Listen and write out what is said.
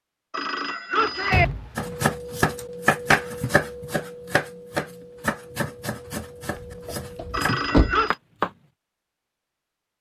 (no speech)